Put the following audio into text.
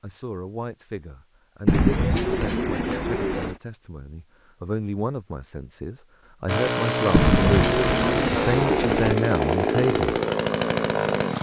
I saw a white figure, and the testimony of only one of my senses, I heard my brother move, the same which is there now on the table.